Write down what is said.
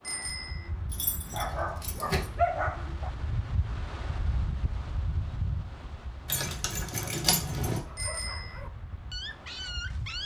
(no speech)